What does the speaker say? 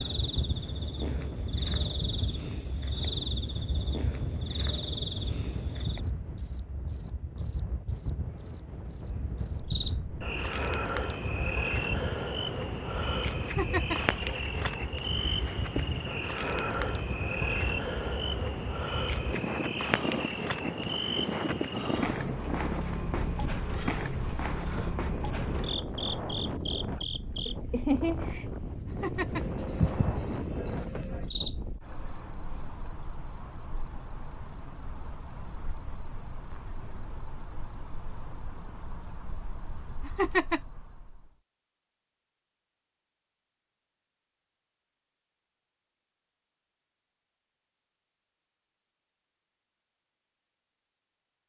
(no speech)